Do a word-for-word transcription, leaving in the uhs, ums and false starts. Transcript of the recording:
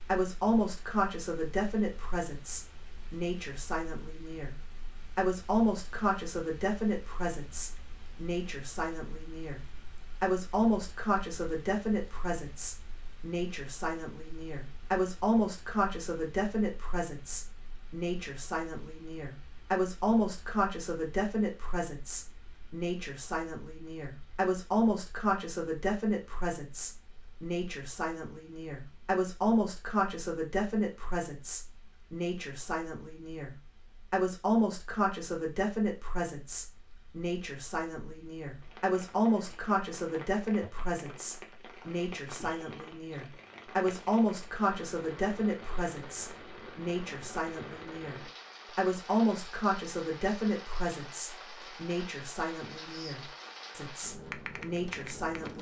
I was almost conscious of a definite presence, nature silently near. I was almost conscious of a definite presence, nature silently near. I was almost conscious of a definite presence, nature silently near. I was almost conscious of a definite presence, nature silently near. I was almost conscious of a definite presence, nature silently near. I was almost conscious of a definite presence, nature silently near. I was almost conscious of a definite presence, nature silently near. I was almost conscious of a definite presence, nature silently near. I was almost conscious of a definite presence, nature silently near. I was almost conscious of a definite presence, nature silently near. I was almost conscious of a definite presence, nature silently near. Nature silently